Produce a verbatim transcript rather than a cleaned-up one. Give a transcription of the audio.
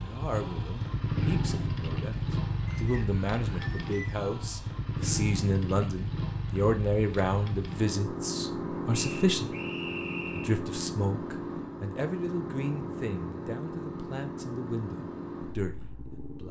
There are, William, heaps of them, no doubt, to whom the management of a big house, the season in London, the ordinary round of visits, are sufficient. A drift of smoke, and every little green thing, down to the plants in the window, dirty and black.